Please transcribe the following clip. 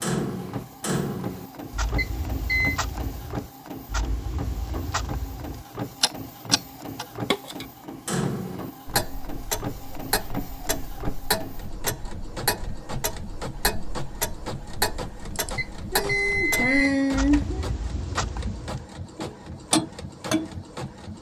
(no speech)